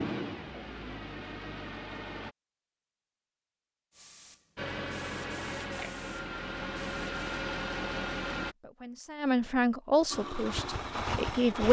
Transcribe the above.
But when Sam and Frank also pushed, it gave way.